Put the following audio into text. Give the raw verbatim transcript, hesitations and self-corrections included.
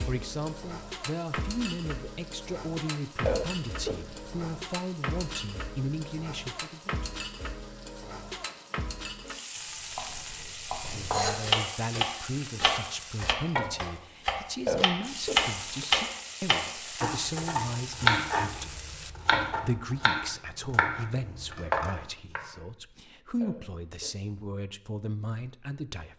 For example, there are few men of extraordinary profundity who are found wanting in an inclination for the water. Although a valid proof of such profundity, it is unmerciful to say that the soul lies in the water. The Greeks at all events were right, he thought, who employed the same word for the mind and the diaphragm.